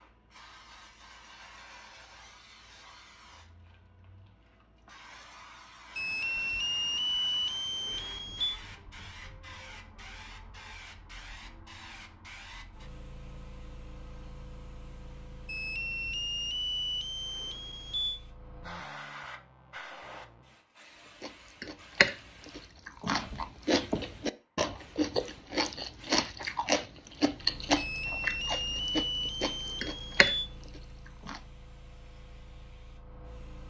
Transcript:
(no speech)